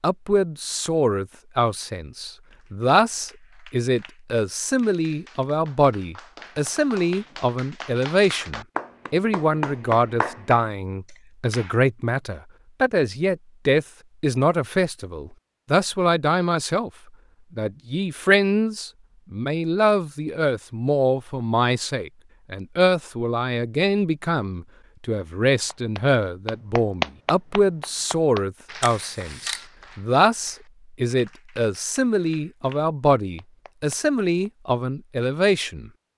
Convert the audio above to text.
upward soareth our sense. Thus is it a simile of our body, a simile of an elevation. Every one regardeth dying as a great matter, but as yet death is not a festival. Thus will I die myself, that ye friends may love the earth more for my sake, and earth will I again become, to have rest in her that bore me. Upward soareth our sense. Thus is it a simile of our body, a simile of an elevation.